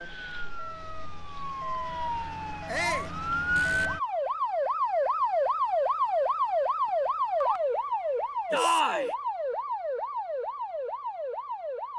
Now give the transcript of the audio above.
Die!